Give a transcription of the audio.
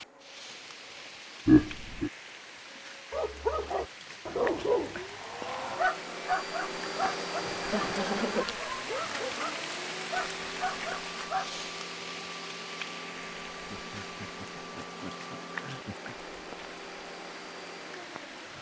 (no speech)